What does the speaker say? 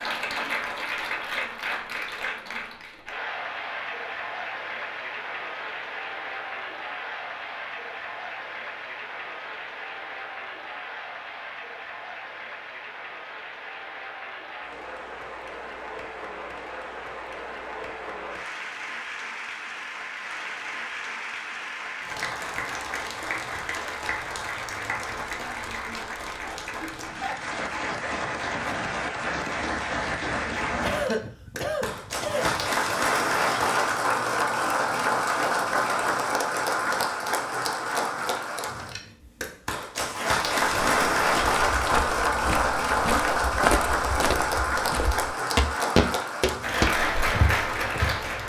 (no speech)